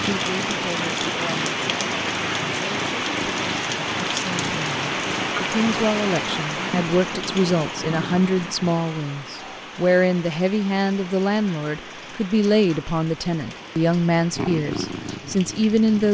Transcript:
The Kingswell election had worked its results in 100 small ways, wherein the heavy hand of the landlord could be laid upon the tenant. The young man's fears, since even in those